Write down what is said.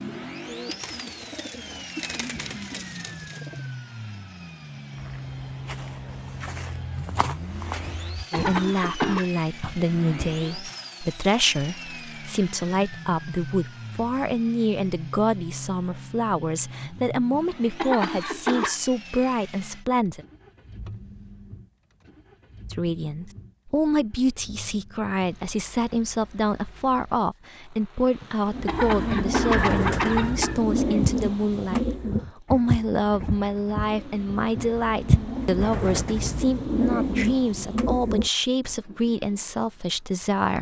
I unlocked new light of the new day. The treasure seemed to light up the wood far and near, and the gaudy summer flowers that a moment before had seemed so bright and splendid radiance. "Oh, my beauties!" he cried, as he sat himself down afar off, and poured out the gold and the silver and the gleaming stones into the moonlight. "Oh, my love, my life, and my delight!" The lovers, they seemed not dreams at all, but shapes of greed and selfish desire.